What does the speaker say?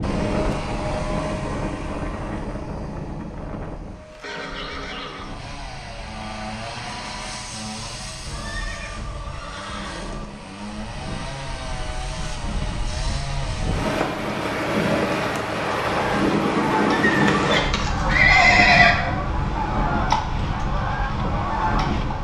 (no speech)